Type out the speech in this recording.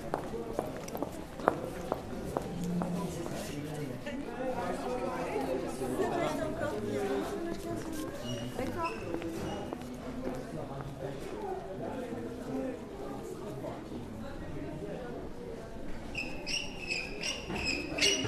(no speech)